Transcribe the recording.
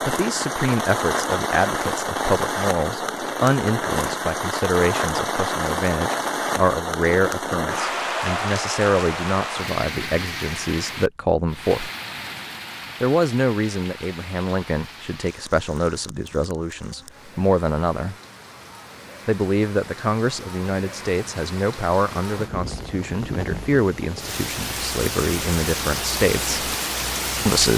But these supreme efforts of the advocates of public morals, uninfluenced by considerations of personal advantage, are of rare occurrence, and necessarily do not survive the exigencies that call them forth. There was no reason that Abraham Lincoln should take special notice of these resolutions, more than another. They believe that the Congress of the United States has no power under the Constitution to interfere with the institution of slavery in the different states.